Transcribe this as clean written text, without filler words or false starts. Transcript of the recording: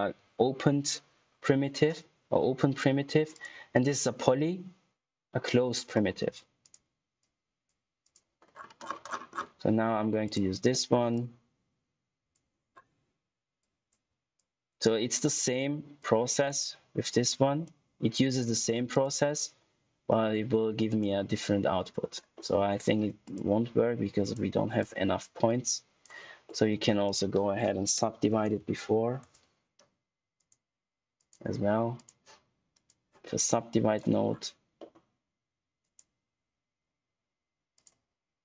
opened primitive or open primitive, and this is a poly, a closed primitive. So now I'm going to use this one. So it's the same process with this one. It uses the same process, but it will give me a different output. So I think it won't work because we don't have enough points. So you can also go ahead and subdivide it before as well. The subdivide node.